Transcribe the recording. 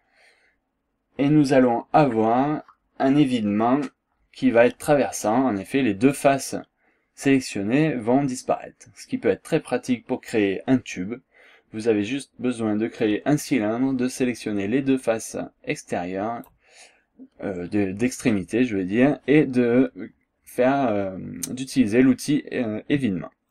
Et nous allons avoir un évidement qui va être traversant. En effet, les deux faces sélectionnées vont disparaître. Ce qui peut être très pratique pour créer un tube. Vous avez juste besoin de créer un cylindre, de sélectionner les deux faces extérieures, d'extrémité je veux dire, et de faire d'utiliser l'outil évidement.